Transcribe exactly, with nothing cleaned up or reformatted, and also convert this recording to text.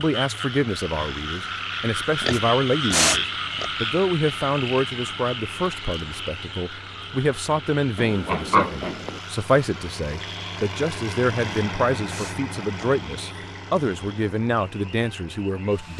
We ask forgiveness of our readers, and especially of our lady readers. But though we have found words to describe the first part of the spectacle, we have sought them in vain for the second. Suffice it to say, that just as there had been prizes for feats of adroitness, others were given now to the dancers who were most